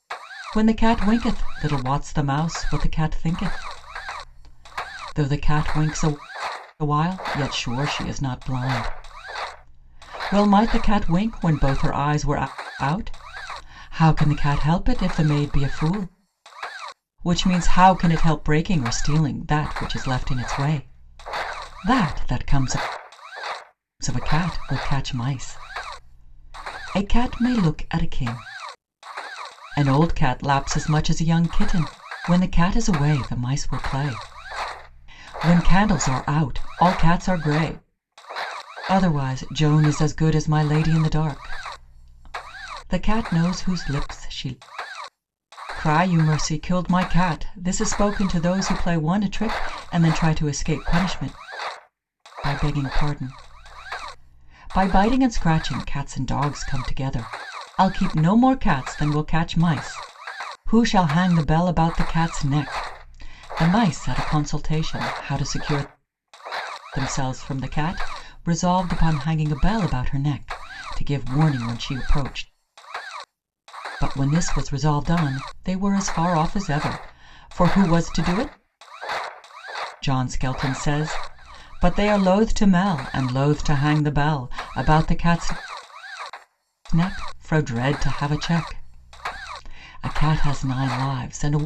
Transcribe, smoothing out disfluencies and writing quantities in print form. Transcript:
When the cat winketh, little wots the mouse what the cat thinketh. Though the cat winks a while, yet sure she is not blind. Well might the cat wink when both her eyes were out. How can the cat help it if the maid be a fool? Which means, how can it help breaking or stealing that which is left in its way? That comes of a cat will catch mice. A cat may look at a king. An old cat laps as much as a young kitten. When the cat is away, the mice will play. When candles are out, all cats are grey. Otherwise, Joan is as good as my lady in the dark. The cat knows whose lips she Cry you mercy killed my cat. This is spoken to those who play one a trick and then try to escape punishment by begging pardon. By biting and scratching, cats and dogs come together. I'll keep no more cats than will catch mice. Who shall hang the bell about the cat's neck? The mice, at a consultation how to secure themselves from the cat, resolved upon hanging a bell about her neck to give warning when she approached. But when this was resolved on, they were as far off as ever, for who was to do it? John Skelton says, but they are loath to mell, and loath to hang the bell about the cat's neck, for dread to have a check. A cat has 9 lives, and a